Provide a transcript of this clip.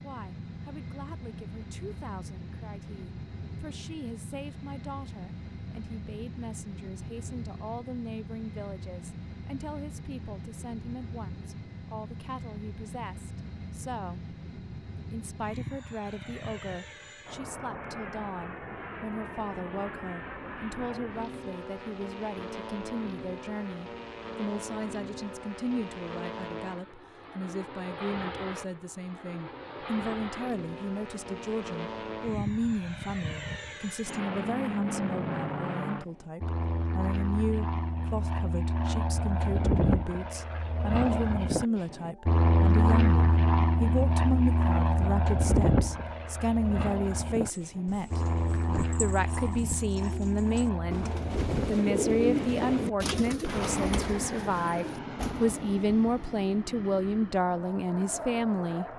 Why, I would gladly give her 2,000, cried he, for she has saved my daughter. And he bade messengers hasten to all the neighboring villages, and tell his people to send him at once all the cattle he possessed. So, in spite of her dread of the ogre, she slept till dawn, when her father woke her, and told her roughly that he was ready to continue their journey. From all sides, adjutants continued to arrive at a gallop, and as if by agreement all said the same thing. Involuntarily he noticed a Georgian, or Armenian family, consisting of a very handsome old man of Oriental type, wearing a new, cloth-covered, sheepskin coat and new boots, an old woman of similar type, and a young woman. He walked among the crowd with rapid steps, scanning the various faces he met. The wreck could be seen from the mainland, but the misery of the unfortunate persons who survived was even more plain to William Darling and his family.